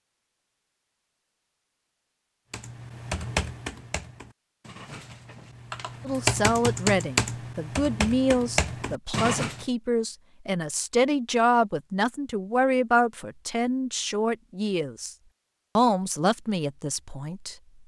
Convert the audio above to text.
Little salad ready. The good meals, the pleasant keepers, and a steady job with nothing to worry about for 10 short years. Holmes left me at this point.